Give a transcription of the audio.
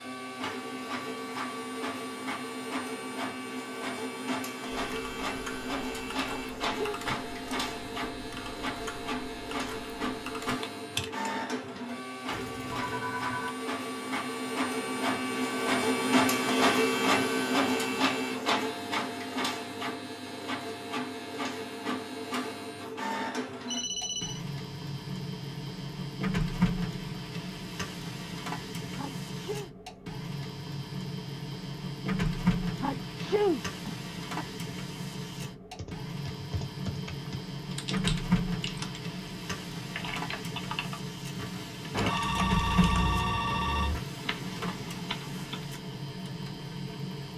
(no speech)